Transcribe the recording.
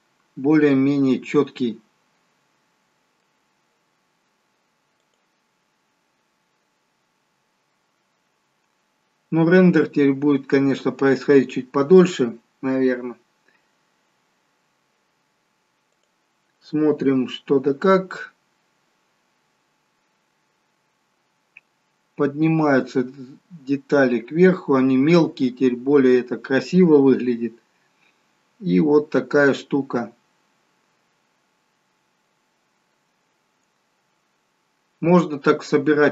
более-менее четкий. Но рендер теперь будет, конечно, происходить чуть подольше, наверное. Смотрим, что да как. Поднимаются детали кверху, они мелкие, теперь более это красиво выглядит. И вот такая штука. Можно так собирать